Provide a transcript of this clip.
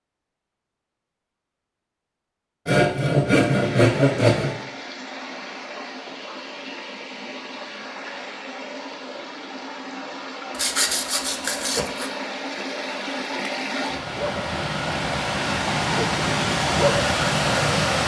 (no speech)